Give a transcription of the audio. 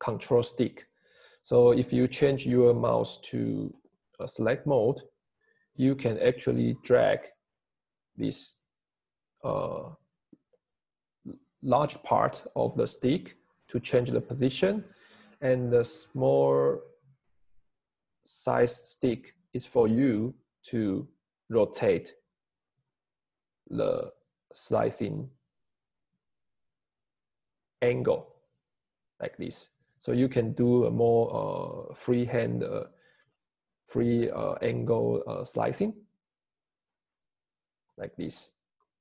control stick. So if you change your mouse to select mode, you can actually drag this large part of the stick to change the position, and the small size stick is for you to rotate the slicing angle like this. So you can do a more free angle slicing like this.